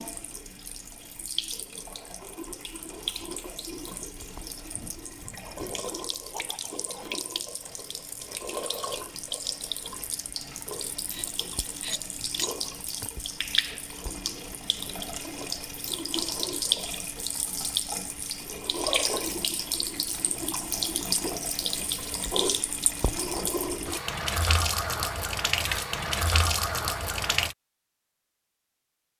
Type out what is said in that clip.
(no speech)